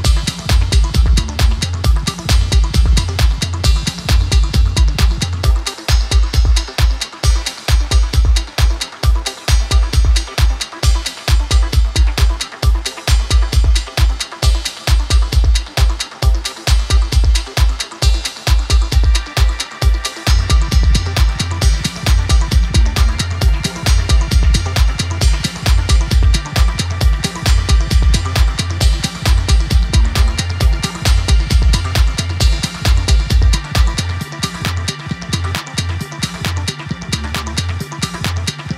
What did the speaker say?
(no speech)